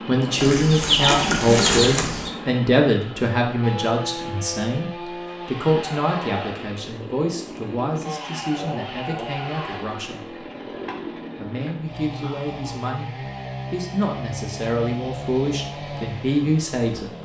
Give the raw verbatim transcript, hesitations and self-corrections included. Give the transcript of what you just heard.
When the children recount the whole story, endeavoured to have him adjudged insane, the court denied the application and voiced the wisest decision that ever came out of Russia. A man who gives away his money is not necessarily more foolish than he who saves it.